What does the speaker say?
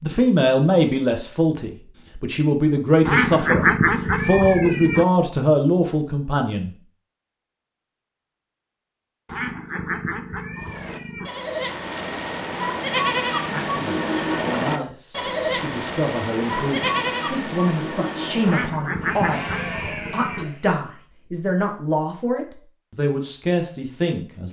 The female may be less faulty, but she will be the greater sufferer, for with regard to her lawful companion, Alice, to discover her improvement. This woman has brought shame upon us all. Ought to die. Is there not law for it? They would scarcely think, as